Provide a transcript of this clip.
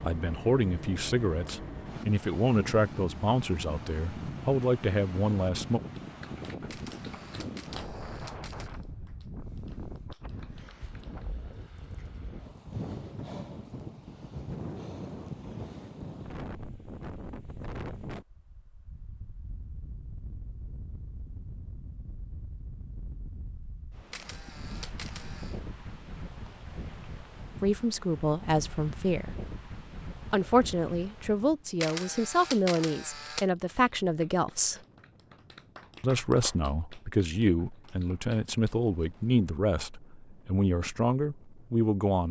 I've been hoarding a few cigarettes, and if it won't attract those bouncers out there, I would like to have one last smoke. Free from scruple as from fear. Unfortunately, Trivulzio was himself a Milanese, and of the faction of the Guelphs. Let us rest now, because you and Lieutenant Smith Oldwick need the rest, and when you are stronger, we will go on